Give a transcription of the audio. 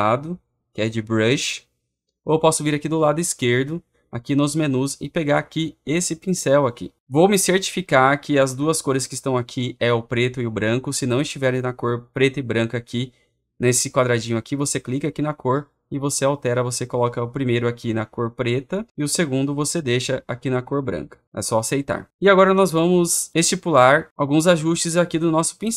lado, que é de brush, ou eu posso vir aqui do lado esquerdo, aqui nos menus, e pegar aqui esse pincel aqui. Vou me certificar que as duas cores que estão aqui é o preto e o branco. Se não estiverem na cor preta e branca aqui, nesse quadradinho aqui, você clica aqui na cor e você altera, você coloca o primeiro aqui na cor preta e o segundo você deixa aqui na cor branca. É só aceitar. E agora nós vamos estipular alguns ajustes aqui do nosso pincel.